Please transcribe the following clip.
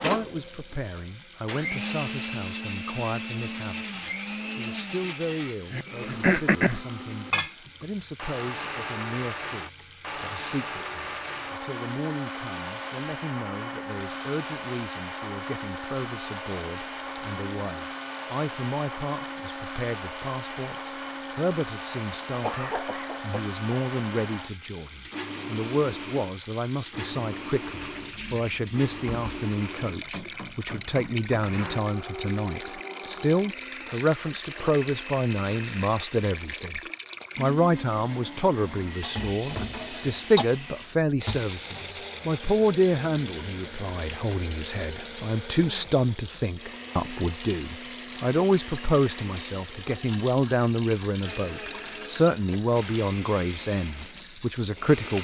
While it was preparing, I went to Sarta's house and inquired for Miss Haverton. He was still very ill, though considered something dreadful. Let him suppose it a mere freak of a secret one, until the morning comes, then let him know that there is urgent reason for your getting Provis aboard and away. I, for my part, was prepared with passports. Herbert had seen Startop, and he was more than ready to join. And the worst was that I must decide quickly, or I should miss the afternoon coach, which would take me down in time for tonight. Still, the reference to Provis by name mastered everything. My right arm was tolerably restored, disfigured but fairly serviceable. "My poor dear Handel," he replied, holding his head, "I am too stunned to think. Up would do. I had always proposed to myself to get him well down the river in a boat, certainly well beyond Gravesend, which was a critical